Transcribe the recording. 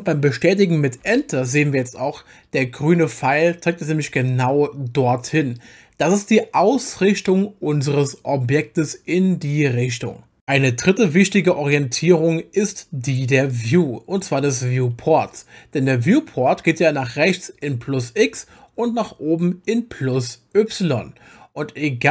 Beim Bestätigen mit Enter sehen wir jetzt auch, der grüne Pfeil zeigt uns nämlich genau dorthin. Das ist die Ausrichtung unseres Objektes in die Richtung. Eine dritte wichtige Orientierung ist die der View, und zwar des Viewports. Denn der Viewport geht ja nach rechts in +X und nach oben in +Y. Und egal